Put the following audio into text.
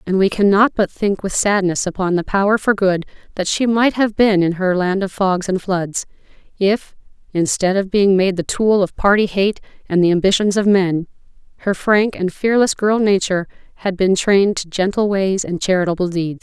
and we cannot but think with sadness upon the power for good that she might have been in her land of fogs and floods, if, instead of being made the tool of party hate and the ambitions of men, her frank and fearless girl nature had been trained to gentle ways and charitable deeds.